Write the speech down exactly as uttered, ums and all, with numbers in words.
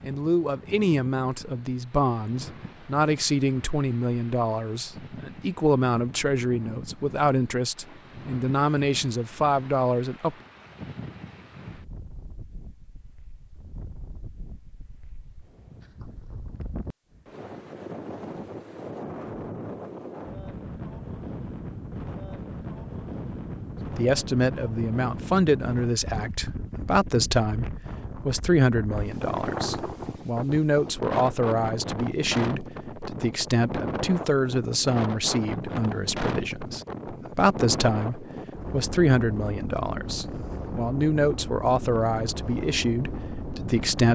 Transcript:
in lieu of any amount of these bonds not exceeding twenty million dollars, an equal amount of Treasury notes without interest in denominations of five dollars and up. The estimate of the amount funded under this act about this time was three hundred million dollars, while new notes were authorized to be issued to the extent of two-thirds of the sum received under its provisions. About this time was three hundred million dollars, while new notes were authorized to be issued to the extent